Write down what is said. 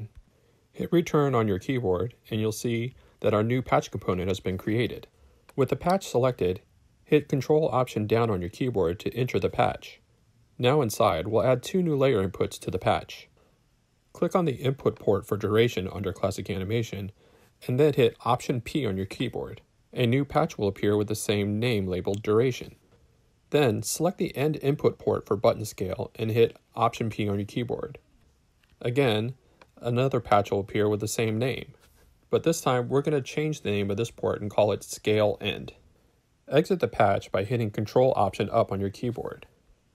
Hit return on your keyboard and you'll see that our new patch component has been created. With the patch selected, hit Ctrl-Option down on your keyboard to enter the patch. Now inside, we'll add 2 new layer inputs to the patch. Click on the input port for duration under Classic Animation, and then hit Option P on your keyboard. A new patch will appear with the same name labeled duration. Then select the end input port for button scale and hit Option P on your keyboard. Again, another patch will appear with the same name, but this time we're going to change the name of this port and call it Scale End. Exit the patch by hitting Ctrl-Option up on your keyboard.